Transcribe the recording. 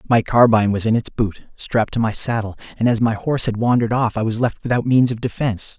My carbine was in its boot, strapped to my saddle, and as my horse had wandered off, I was left without means of defense.